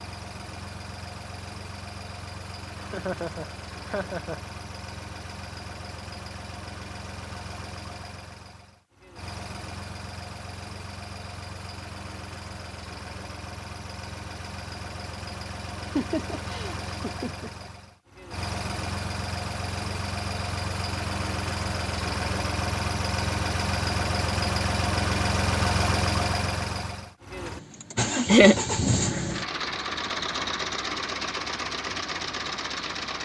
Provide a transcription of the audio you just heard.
(no speech)